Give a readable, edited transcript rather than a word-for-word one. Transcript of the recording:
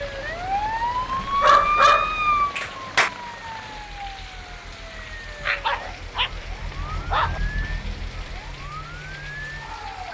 (no speech)